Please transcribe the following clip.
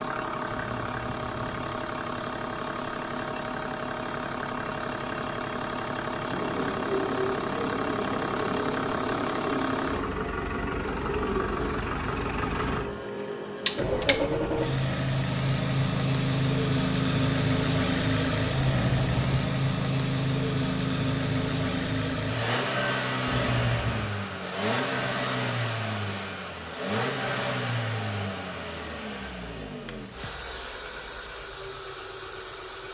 (no speech)